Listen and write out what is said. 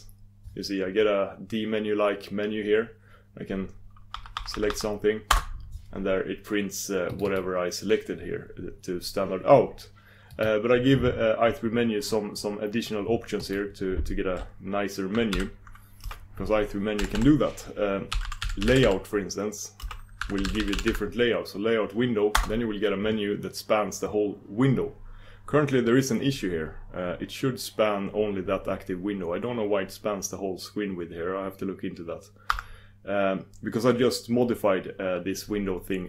You see, I get a D menu-like menu here. I can select something, and there it prints whatever I selected here to standard out. But I give i3 menu some additional options here to get a nicer menu, because i3 menu can do that. Layout, for instance, will give you different layouts. So layout window, then you will get a menu that spans the whole window. Currently there is an issue here. It should span only that active window. I don't know why it spans the whole screen width here. I have to look into that. Because I just modified this window thing